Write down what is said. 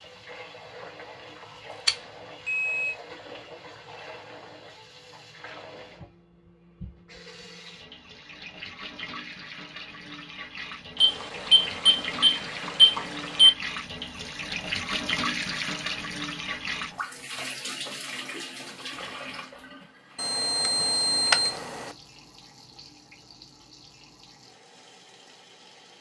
(no speech)